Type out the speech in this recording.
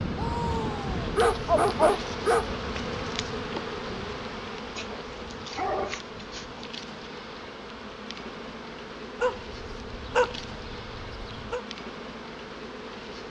(no speech)